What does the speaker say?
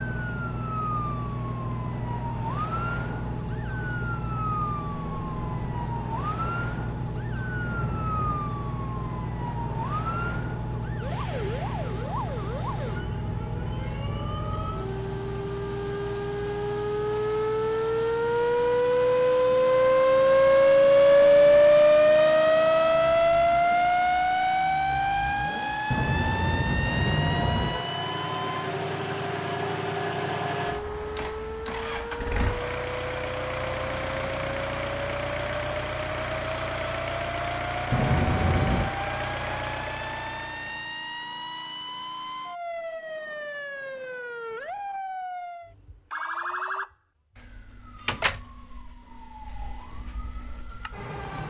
(no speech)